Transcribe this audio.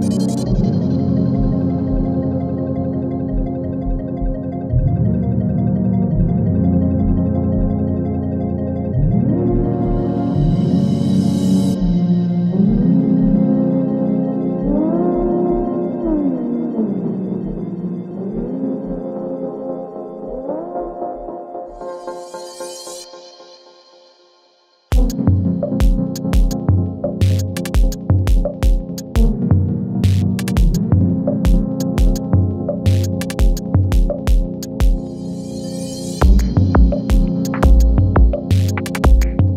(no speech)